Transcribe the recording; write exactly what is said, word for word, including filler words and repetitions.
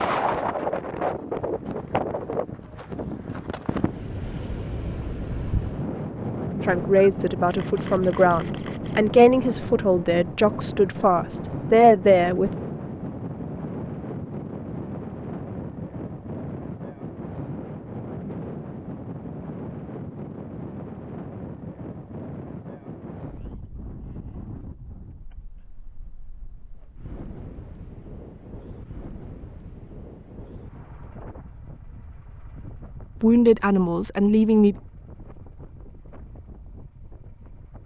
Trunk raised it about a foot from the ground, and gaining his foothold there, Jock stood fast, there, there, with wounded animals and leaving me